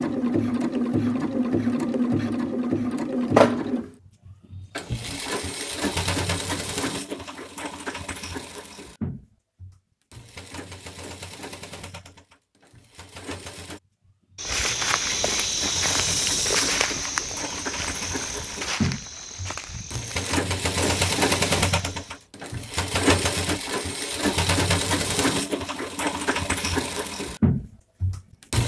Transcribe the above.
(no speech)